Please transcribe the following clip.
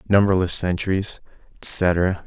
numberless centuries, etc.